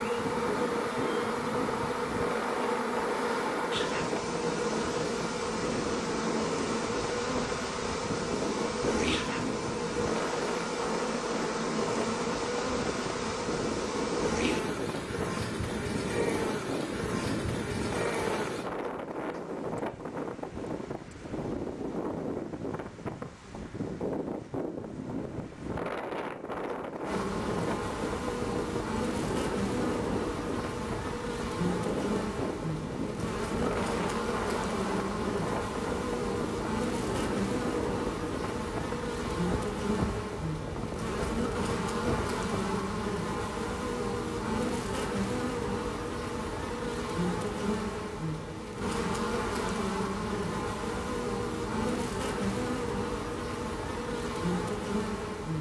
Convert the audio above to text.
(no speech)